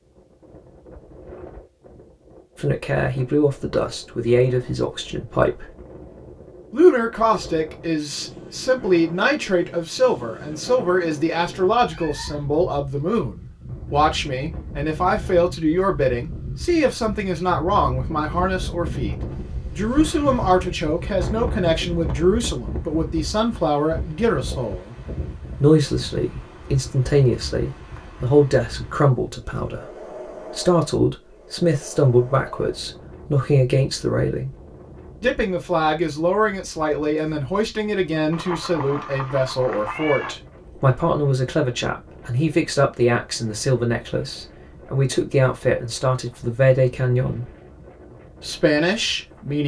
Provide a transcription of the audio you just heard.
With infinite care, he blew off the dust with the aid of his oxygen pipe. Lunar caustic is simply nitrate of silver, and silver is the astrological symbol of the moon. Watch me, and if I fail to do your bidding, see if something is not wrong with my harness or feet. Jerusalem artichoke has no connection with Jerusalem, but with the sunflower girasol. Noiselessly, instantaneously, the whole desk crumbled to powder. Startled, Smith stumbled backwards, knocking against the railing. Dipping the flag is lowering it slightly and then hoisting it again to salute a vessel or fort. My partner was a clever chap, and he fixed up the axe and the silver necklace, and we took the outfit and started for the Verde Canyon. Spanish, meaning